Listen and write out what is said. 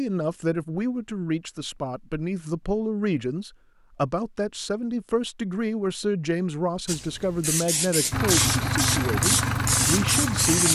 enough that if we were to reach the spot beneath the polar regions, about that 71st degree where Sir James Ross has discovered the magnetic poles situated, we should see the